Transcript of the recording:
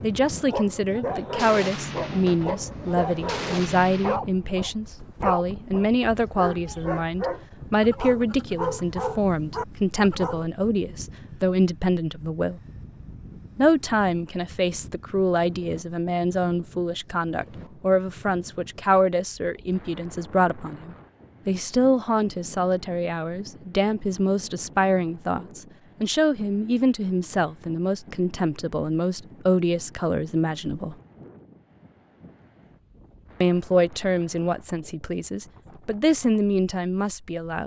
They justly consider that cowardice, meanness, levity, anxiety, impatience, folly, and many other qualities of the mind might appear ridiculous and deformed, contemptible and odious, though independent of the will. No time can efface the cruel ideas of a man's own foolish conduct, or of affronts which cowardice or impudence has brought upon him. They still haunt his solitary hours, damp his most aspiring thoughts, and show him even to himself in the most contemptible and most odious colors imaginable. He may employ terms in what sense he pleases, but this in the meantime must be allowed.